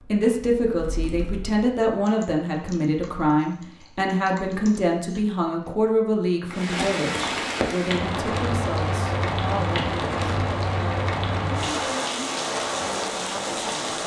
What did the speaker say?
In this difficulty, they pretended that one of them had committed a crime and had been condemned to be hung a quarter of a league from the village, where they betook themselves.